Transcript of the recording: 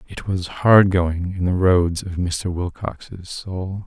It was hard going in the roads of Mr. Wilcox's soul.